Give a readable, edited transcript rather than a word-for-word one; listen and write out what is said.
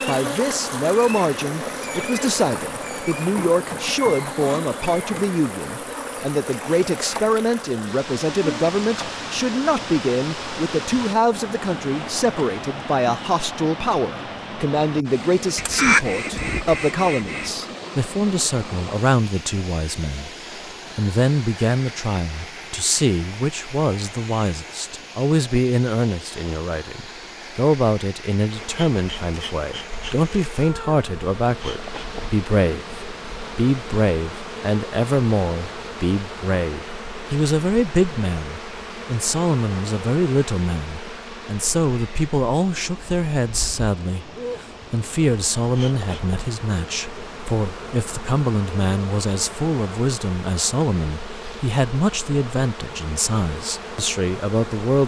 By this narrow margin, it was decided that New York should form a part of the Union, and that the great experiment in representative government should not begin with the two halves of the country separated by a hostile power, commanding the greatest seaport of the colonies. They formed a circle around the two wise men, and then began the trial to see which was the wisest. Always be in earnest in your writing. Go about it in a determined kind of way. Don't be faint-hearted or backward. Be brave, and evermore be brave. He was a very big man, and Solomon was a very little man, and so the people all shook their heads sadly, and feared Solomon had met his match. For if the Cumberland man was as full of wisdom as Solomon, he had much the advantage in size. History about the world